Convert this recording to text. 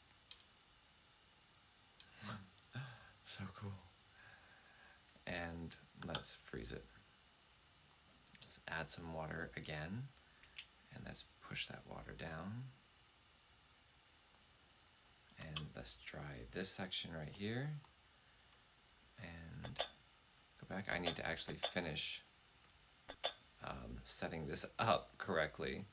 So cool. And let's freeze it. Let's add some water again, and let's push that water down. And let's dry this section right here. And go back. I need to actually finish setting this up correctly